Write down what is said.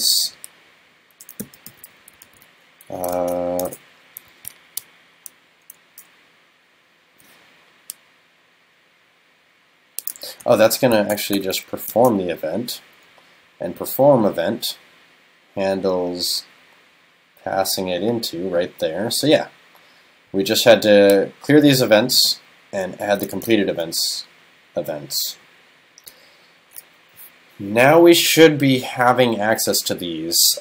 oh, that's going to actually just perform the event, and perform event handles passing it into right there. So yeah, we just had to clear these events and add the completed events. Now we should be having access to these.